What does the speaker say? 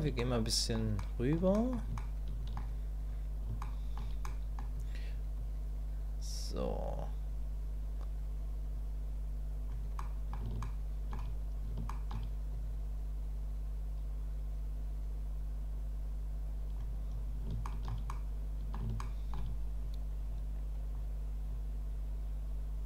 Wir gehen mal ein bisschen rüber. So.